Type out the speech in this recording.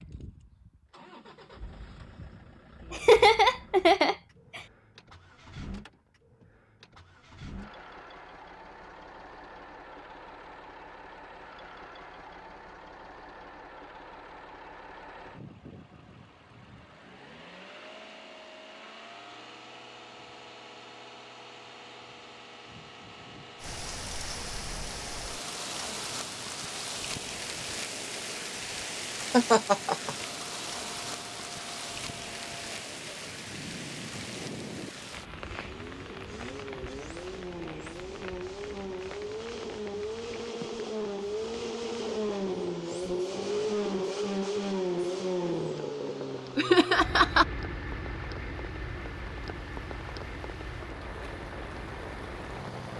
(no speech)